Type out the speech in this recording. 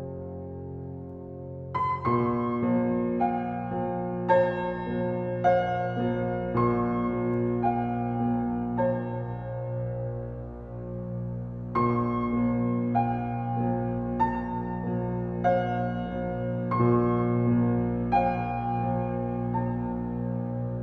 (no speech)